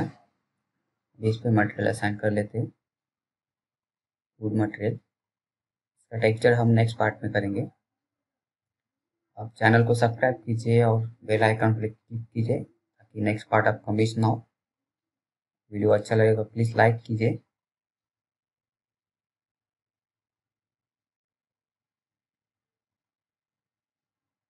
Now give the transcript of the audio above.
इस पर material assign कर लेते हैं, वुड मटेरियल। इसका टेक्सचर हम नेक्स्ट पार्ट में करेंगे। आप चैनल को सब्सक्राइब कीजिए और बेल आइकन क्लिक कीजिए ताकि नेक्स्ट पार्ट आपका मिस ना हो। वीडियो अच्छा लगेगा प्लीज़ लाइक कीजिए।